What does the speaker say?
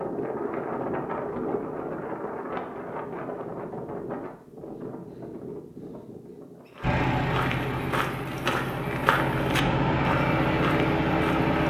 (no speech)